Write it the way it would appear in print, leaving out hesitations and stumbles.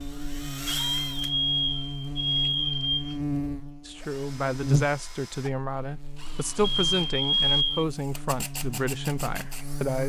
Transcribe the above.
It's true, by the disaster to the Armada, but still presenting an imposing front to the British Empire.